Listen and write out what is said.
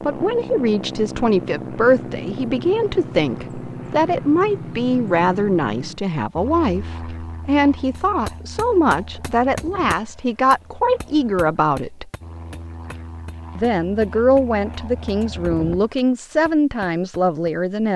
But when he reached his 25th birthday, he began to think that it might be rather nice to have a wife. And he thought so much that at last he got quite eager about it. Then the girl went to the king's room looking 7 times lovelier than ever.